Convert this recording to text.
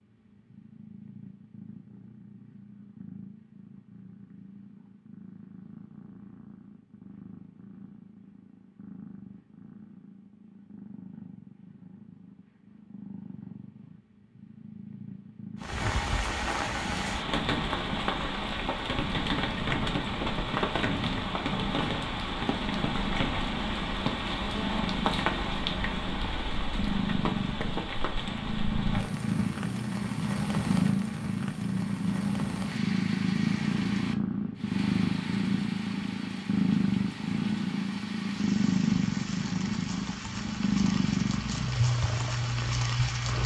(no speech)